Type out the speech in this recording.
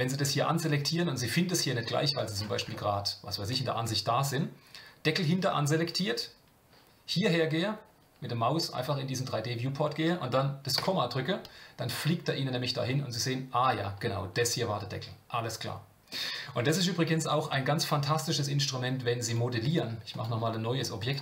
Wenn Sie das hier anselektieren und Sie finden es hier nicht gleich, weil Sie zum Beispiel gerade, was weiß ich, in der Ansicht da sind, Deckel hinter anselektiert, hierher gehe, mit der Maus einfach in diesen 3D-Viewport gehe und dann das Komma drücke, dann fliegt er Ihnen nämlich dahin und Sie sehen, ah ja, genau, das hier war der Deckel. Alles klar. Und das ist übrigens auch ein ganz fantastisches Instrument, wenn Sie modellieren. Ich mache nochmal ein neues Objekt.